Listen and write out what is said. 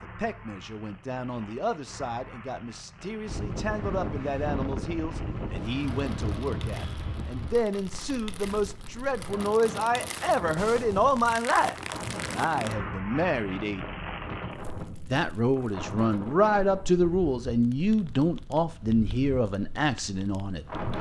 The peck measure went down on the other side and got mysteriously tangled up in that animal's heels, and he went to work at it. And then ensued the most dreadful noise I ever heard in all my life. I have been married 8. That road is run right up to the rules, and you don't often hear of an accident on it.